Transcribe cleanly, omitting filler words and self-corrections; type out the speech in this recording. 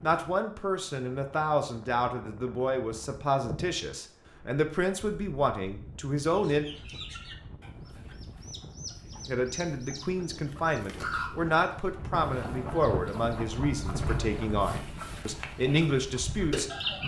Not one person in 1,000 doubted that the boy was supposititious, and the prince would be wanting, to his own had attended the queen's confinement were not put prominently forward among his reasons for taking arms. In English disputes,